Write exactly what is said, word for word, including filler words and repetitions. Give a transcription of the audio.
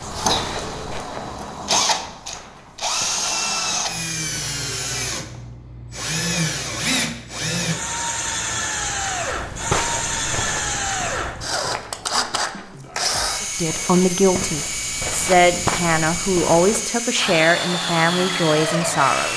On the guilty, said Hannah, who always took a share in the family joys and sorrows.